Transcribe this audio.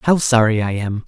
How sorry I am.